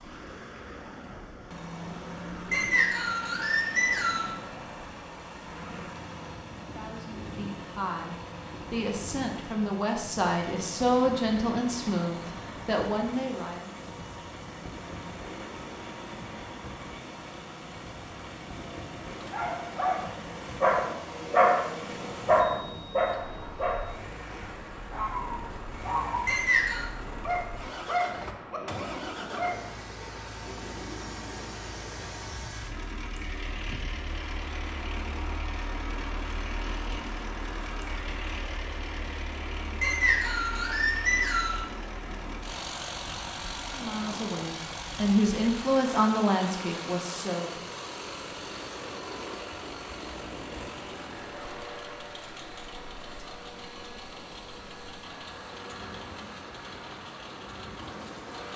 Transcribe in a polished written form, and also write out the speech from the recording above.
1,000 feet high. The ascent from the west side is so gentle and smooth that one may ride miles away, and whose influence on the landscape was so deep.